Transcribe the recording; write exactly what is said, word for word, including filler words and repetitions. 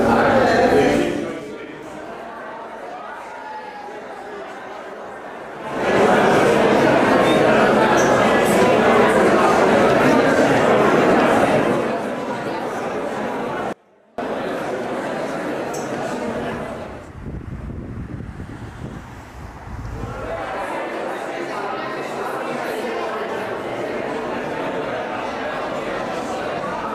(no speech)